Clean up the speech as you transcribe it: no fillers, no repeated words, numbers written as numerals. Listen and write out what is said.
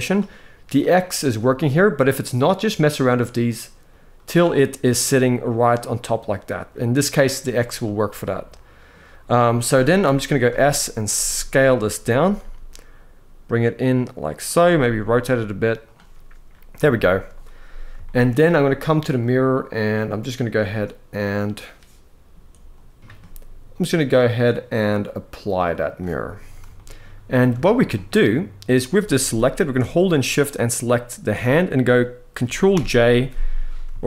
the X is working here, but if it's not, just mess around with these till it is sitting right on top like that. In this case, the X will work for that. So then I'm just gonna go S and scale this down, bring it in like so, maybe rotate it a bit. There we go. And then I'm gonna come to the mirror and I'm just gonna go ahead and apply that mirror. And what we could do is with this selected, we can hold in Shift and select the hand and go Control J